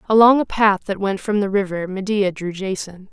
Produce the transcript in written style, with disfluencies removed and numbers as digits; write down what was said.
Along a path that went from the river, Medea drew Jason.